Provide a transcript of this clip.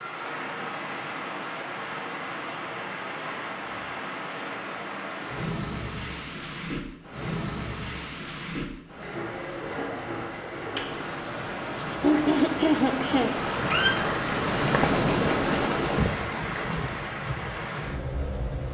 (no speech)